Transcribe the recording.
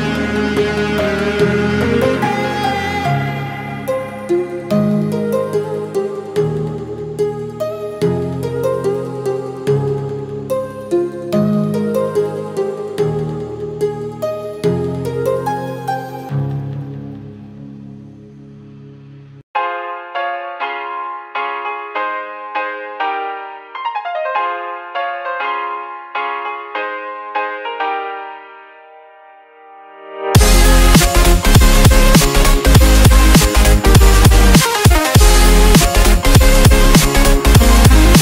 (no speech)